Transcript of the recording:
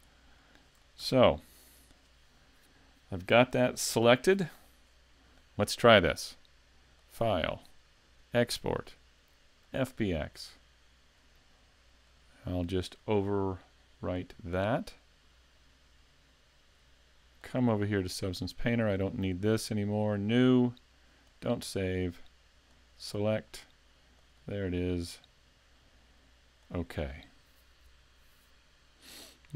So I've got that selected. Let's try this. File, export, FBX. I'll just overwrite that. Come over here to Substance Painter. I don't need this anymore. New, don't save, select. There it is. Okay.